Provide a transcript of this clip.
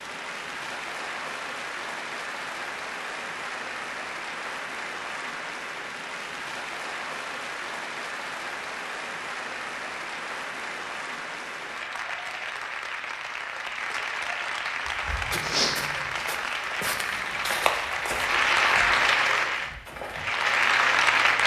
(no speech)